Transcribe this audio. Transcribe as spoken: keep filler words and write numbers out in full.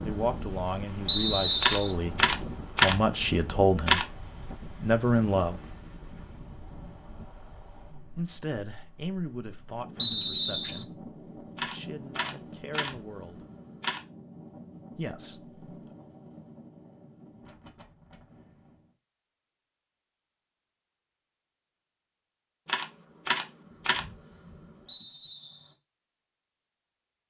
They walked along and he realized slowly how much she had told him. Never in love. Instead, Amory would have thought from his reception she had not a care in the world. Yes.